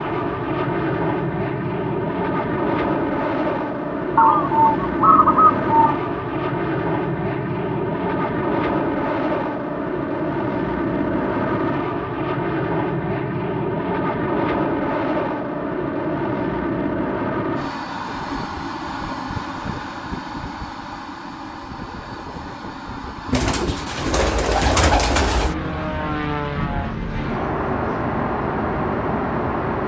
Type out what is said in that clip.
(no speech)